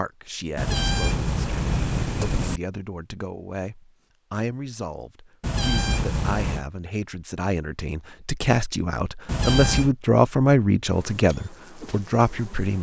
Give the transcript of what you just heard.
Hark!" she added slowly, opening the other door to go away. "I am resolved, for reasons that I have and hatreds that I entertain, to cast you out, unless you withdraw from my reach altogether, or drop your pretty